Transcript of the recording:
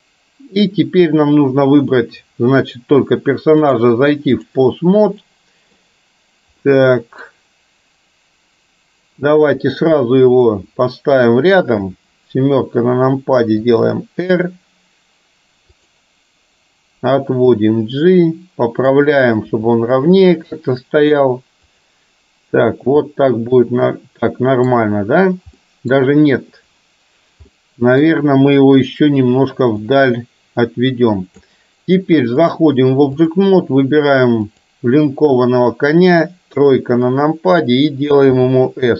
И теперь нам нужно выбрать, значит, только персонажа, зайти в POS-мод. Так. Давайте сразу его поставим рядом. Семерка на нампаде, делаем R. Отводим G. Поправляем, чтобы он ровнее как-то стоял. Так, вот так будет так нормально, да? Даже нет. Наверное, мы его еще немножко вдаль отведем. Теперь заходим в Object Mode, выбираем линкованного коня, тройка на нампаде и делаем ему S.